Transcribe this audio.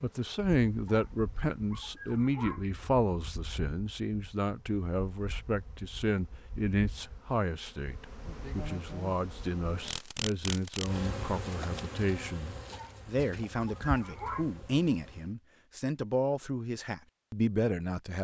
But the saying that repentance immediately follows the sin seems not to have respect to sin in its highest state, which is lodged in us as in its own proper habitation. There he found a convict who, aiming at him, sent a ball through his hat. It'd be better not to have